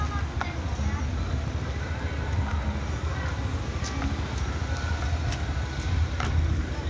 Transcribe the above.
(no speech)